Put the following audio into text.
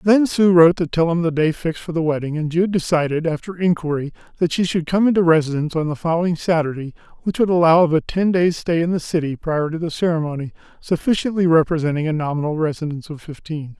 Then Sue wrote to tell him the day fixed for the wedding, and Jude decided, after inquiry, that she should come into residence on the following Saturday, which would allow of a 10-day stay in the city prior to the ceremony, sufficiently representing a nominal residence of 15.